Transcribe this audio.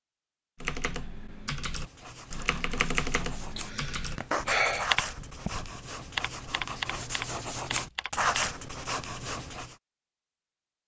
(no speech)